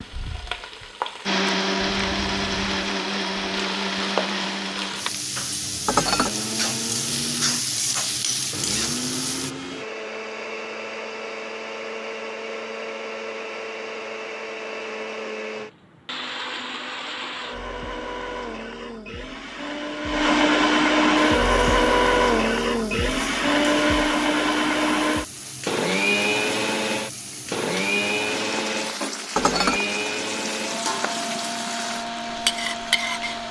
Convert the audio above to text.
(no speech)